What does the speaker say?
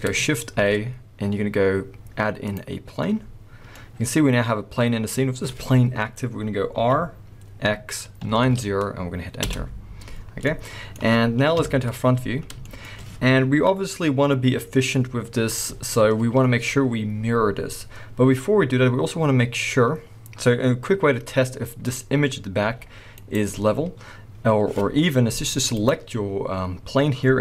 Go Shift A and you're going to go add in a plane. You can see we now have a plane in the scene. With this plane active, we're going to go RX90 and we're going to hit enter. Okay, and now let's go into our front view. And we obviously want to be efficient with this, so we want to make sure we mirror this. But before we do that, we also want to make sure, so a quick way to test if this image at the back is level or even is just to select your plane here